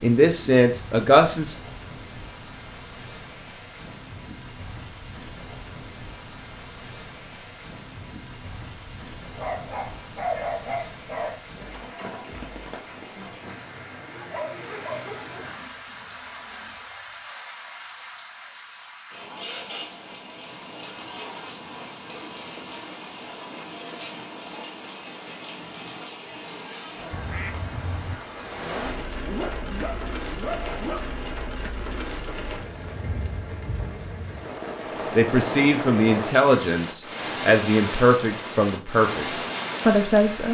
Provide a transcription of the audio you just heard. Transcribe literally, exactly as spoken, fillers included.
In this sense, Augustine's they proceed from the intelligence as the imperfect from the perfect. Father says so.